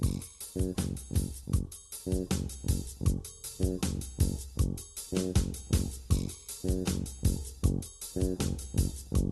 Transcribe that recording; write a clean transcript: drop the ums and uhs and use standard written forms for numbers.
(no speech)